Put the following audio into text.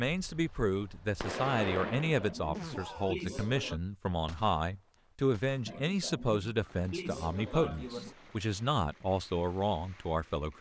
It remains to be proved that society or any of its officers holds a commission from on high to avenge any supposed offense to omnipotence, which is not also a wrong to our fellow